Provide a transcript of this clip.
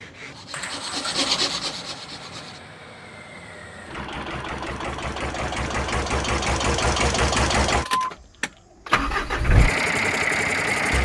(no speech)